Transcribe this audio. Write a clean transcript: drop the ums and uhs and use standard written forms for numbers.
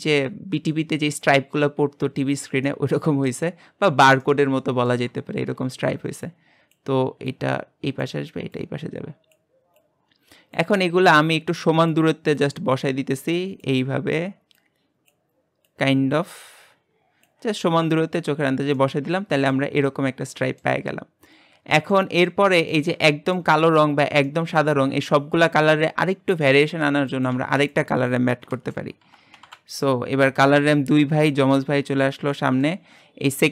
যে বিটিভিতে যে স্ট্রাইপগুলো পড়তো টিভি স্ক্রিনে ওইরকম হয়েছে, বা বারকোডের মতো বলা যেতে পারে, এরকম স্ট্রাইপ হয়েছে। তো এটা এই পাশে আসবে, এটা এই পাশে যাবে। এখন এগুলো আমি একটু সমান দূরত্বে জাস্ট বসাই দিতেছি এইভাবে, কাইন্ড অফ জাস্ট সমান দূরত্বে চোখের আন্দাজে বসাই দিলাম, তাহলে আমরা এরকম একটা স্ট্রাইপ পেয়ে গেলাম। এখন এরপরে এই যে একদম কালো রং বা একদম সাদা রং, এই সবগুলা কালারে আরেকটু ভ্যারিয়েশন আনার জন্য আমরা আরেকটা কালার র্যাম্প অ্যাড করতে পারি। সো এবার কালার র্যাম্প 2 ভাই যমজ ভাই চলে আসলো সামনে। এই